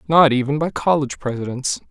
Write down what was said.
not even by college presidents.